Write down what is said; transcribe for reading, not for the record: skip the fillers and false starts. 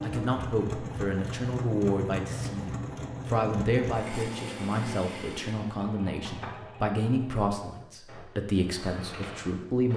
I did not hope for an eternal reward by deceiving, for I would thereby purchase for myself eternal condemnation by gaining proselytes at the expense of truth.